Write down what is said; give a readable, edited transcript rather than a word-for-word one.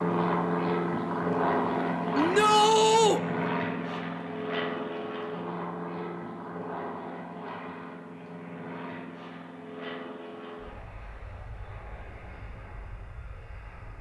No!